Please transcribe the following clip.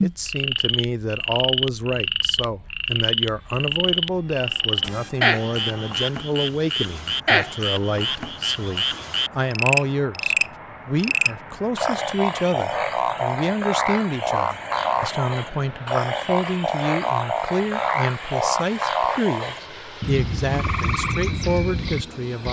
It seemed to me that all was right so, and that your unavoidable death was nothing more than a gentle awakening after a light sleep. I am all yours. We are closest to each other, and we understand each other, just on the point of unfolding to you in a clear and precise period the exact and straightforward history of